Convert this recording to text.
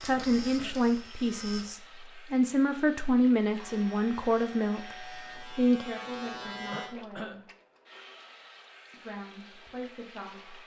Cut in inch-length pieces and simmer for 20 minutes in 1 quart of milk, being careful that it does not boil. Brown, place the chalk